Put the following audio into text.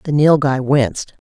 The Neil guy winced.